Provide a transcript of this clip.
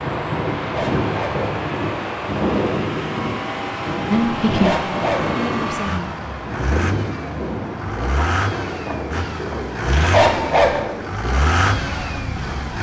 And be careful. And leave some meat.